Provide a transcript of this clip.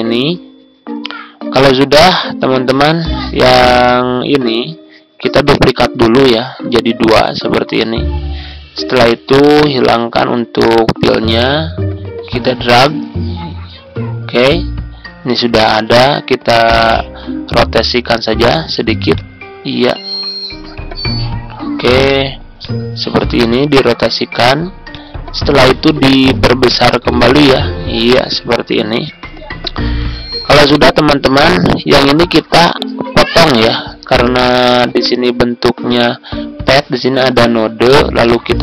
ini. Kalau sudah, teman-teman, yang ini kita duplikat dulu ya, jadi 2 seperti ini. Setelah itu hilangkan untuk filenya, kita drag. Oke, ini sudah ada, kita rotasikan saja sedikit. Iya. Oke, seperti ini dirotasikan. Setelah itu diperbesar kembali ya. Iya, seperti ini. Kalau sudah, teman-teman, yang ini kita potong ya, karena di sini bentuknya pet, di sini ada node, lalu kita